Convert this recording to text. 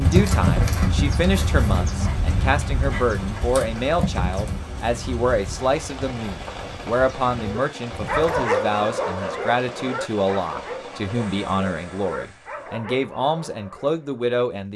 In due time, she finished her months, and casting her burden, bore a male child, as he were a slice of the meat, whereupon the merchant fulfilled his vows and his gratitude to Allah, to whom be honor and glory, and gave alms and clothed the widow and the